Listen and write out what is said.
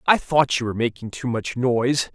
I thought you were making too much noise.